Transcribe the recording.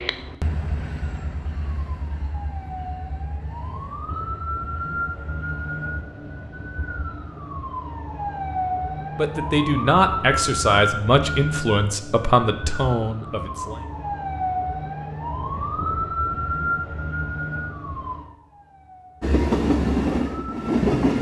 but that they do not exercise much influence upon the tone of its language.